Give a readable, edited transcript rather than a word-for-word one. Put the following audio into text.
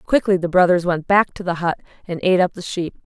Quickly the brothers went back to the hut and ate up the sheep.